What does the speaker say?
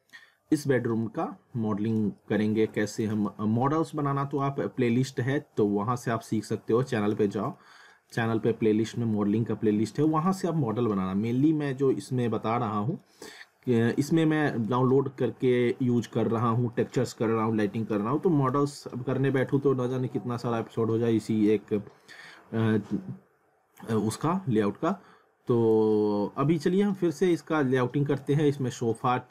इस बेडरूम का मॉडलिंग करेंगे, कैसे हम मॉडल्स बनाना। तो आप प्लेलिस्ट है तो वहाँ से आप सीख सकते हो, चैनल पे जाओ, चैनल पे प्लेलिस्ट में मॉडलिंग का प्लेलिस्ट है, वहाँ से आप मॉडल बनाना। मेनली मैं जो इसमें बता रहा हूँ, इसमें मैं डाउनलोड करके यूज कर रहा हूँ, टेक्सचर्स कर रहा हूँ, लाइटिंग कर रहा हूँ। तो मॉडल्स अब करने बैठूँ तो न जाने कितना सारा एपिसोड हो जाए इसी एक उसका लेआउट का। तो अभी चलिए हम फिर से इसका लेआउटिंग करते हैं। इसमें सोफ़ा,